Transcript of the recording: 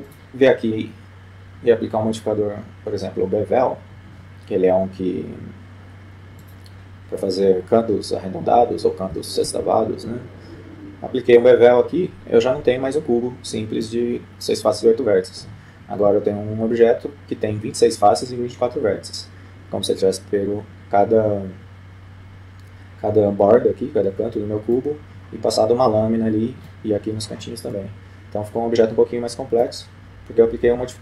ver aqui e aplicar um modificador, por exemplo, o bevel, que ele é um que para fazer cantos arredondados ou cantos sextavados, né? Apliquei um bevel aqui, eu já não tenho mais um cubo simples de 6 faces e 8 vértices. Agora eu tenho um objeto que tem 26 faces e 24 vértices. Como se eu tivesse pego cada borda aqui, cada canto do meu cubo, e passado uma lâmina ali e aqui nos cantinhos também. Então ficou um objeto um pouquinho mais complexo, porque eu apliquei um modificador.